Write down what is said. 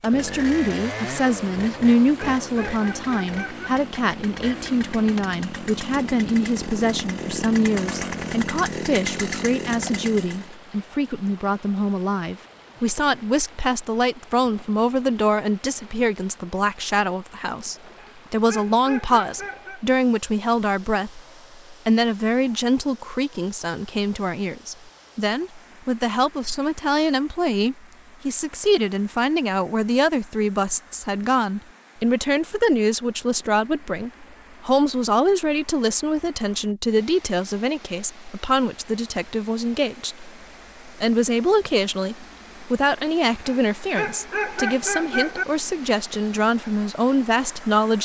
A Mr. Moody, of Sesmond, near Newcastle upon Tyne, had a cat in 1829, which had been in his possession for some years, and caught fish with great assiduity, and frequently brought them home alive. We saw it whisk past the light thrown from over the door and disappear against the black shadow of the house. There was a long pause, during which we held our breath, and then a very gentle creaking sound came to our ears. Then, with the help of some Italian employee, he succeeded in finding out where the other 3 busts had gone. In return for the news which Lestrade would bring, Holmes was always ready to listen with attention to the details of any case upon which the detective was engaged, and was able occasionally, without any active interference, to give some hint or suggestion drawn from his own vast knowledge